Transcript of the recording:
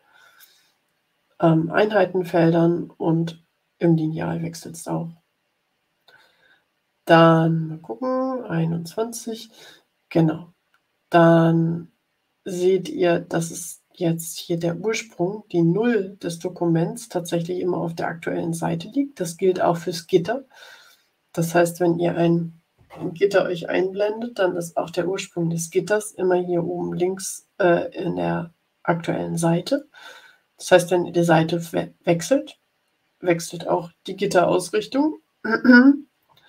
Einheitenfeldern und im Lineal wechselt es auch. Dann mal gucken, 21, genau. Dann seht ihr, dass es jetzt hier der Ursprung, die 0 des Dokuments, tatsächlich immer auf der aktuellen Seite liegt. Das gilt auch fürs Gitter. Das heißt, wenn ihr ein Gitter euch einblendet, dann ist auch der Ursprung des Gitters immer hier oben links in der aktuellen Seite. Das heißt, wenn ihr die Seite wechselt, wechselt auch die Gitterausrichtung.